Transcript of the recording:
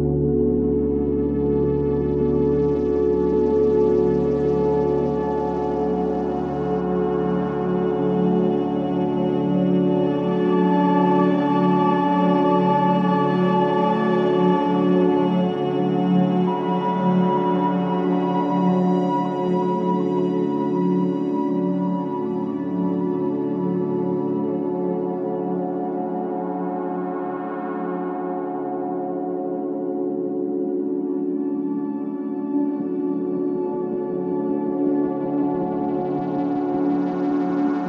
(no speech)